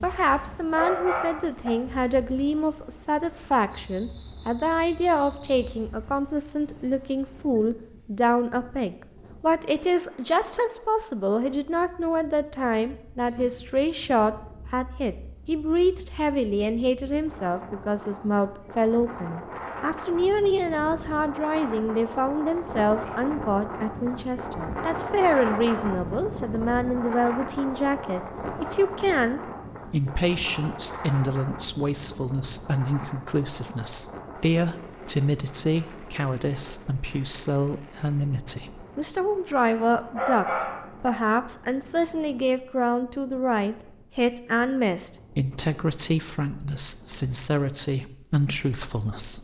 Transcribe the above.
Perhaps the man who said the thing had a gleam of satisfaction at the idea of taking a complacent looking fool down a peg. But it is just as possible he did not know at the time that his stray shot had hit. He breathed heavily and hated himself because his mouth fell open. After nearly an hour's hard riding, they found themselves uncaught at Winchester. "That's fair and reasonable," said the man in the velveteen jacket. "If you can—" Impatience, indolence, wastefulness, and inconclusiveness. Fear, timidity, cowardice, and pusillanimity. Mr. Hoopdriver ducked, perhaps, and certainly gave ground to the right, hit and missed. Integrity, frankness, sincerity, and truthfulness.